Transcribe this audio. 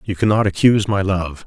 You cannot accuse my love.